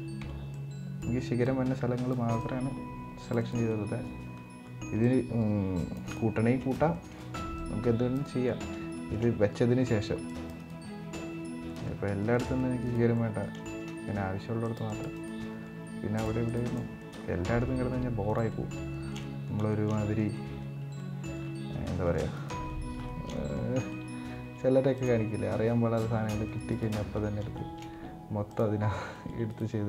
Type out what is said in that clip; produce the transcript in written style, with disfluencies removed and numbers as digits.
എനിക്ക് ശിഖരം വരുന്ന സ്ഥലങ്ങൾ മാത്രമാണ് സെലക്ഷൻ ചെയ്തത്. ഇത് കൂട്ടണേ കൂട്ടാം, നമുക്ക് എന്തെങ്കിലും ചെയ്യാം ഇത് വെച്ചതിന് ശേഷം. ഇപ്പോൾ എല്ലായിടത്തും എനിക്ക് ശിഖരം വേണ്ട, പിന്നെ ആവശ്യമുള്ളിടത്ത് മാത്രം. പിന്നെ അവിടെ ഇവിടെയൊന്നും എല്ലായിടത്തും കിടന്ന് കഴിഞ്ഞാൽ ബോറായി പോകും. നമ്മളൊരുമാതിരി എന്താ പറയുക, ചിലരൊക്കെ കാണിക്കില്ലേ, അറിയാൻ പാടാത്ത സാധനങ്ങൾ കിട്ടിക്കഴിഞ്ഞാൽ അപ്പം തന്നെ എടുത്ത് മൊത്തം എടുത്ത് ചെയ്ത്